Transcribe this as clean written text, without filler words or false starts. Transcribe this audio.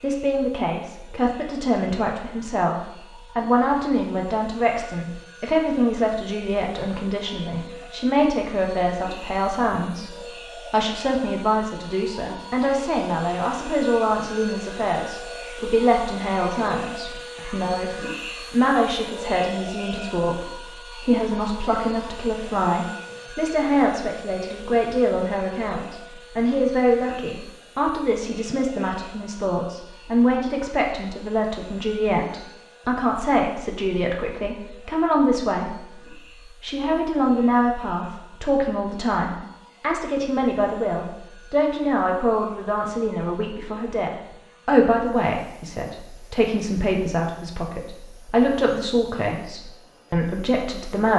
This being the case, Cuthbert determined to act for himself, and one afternoon went down to Rexton. If everything is left to Juliet unconditionally, she may take her affairs out of Hale's hands. I should certainly advise her to do so. And I say, Mallow, I suppose all Aunt Selina's affairs would be left in Hale's hands? No. Mallow shook his head and resumed his walk. He has not pluck enough to kill a fly. Mr. Hale speculated a great deal on her account, and he is very lucky. After this he dismissed the matter from his thoughts, and waited expectant of a letter from Juliet. I can't say, said Juliet quickly. Come along this way. She hurried along the narrow path, talking all the time. As to getting money by the will, don't you know I quarrelled with Aunt Selina a week before her death? Oh, by the way, he said, taking some papers out of his pocket, I looked up the Saul case and objected to the marriage.